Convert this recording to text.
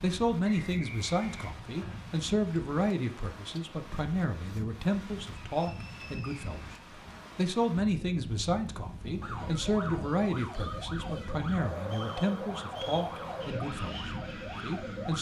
They sold many things besides coffee and served a variety of purposes, but primarily they were temples of talk and good fellowship. They sold many things besides coffee and served a variety of purposes, but primarily they were temples of talk and good fellowship.